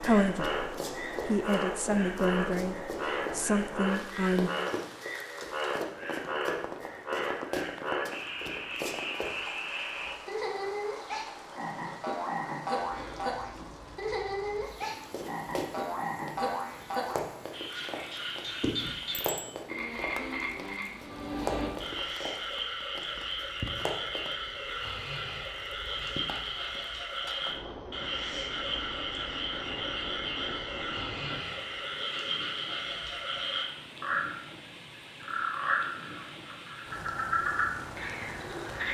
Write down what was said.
However, he added, suddenly growing grave, something I'm...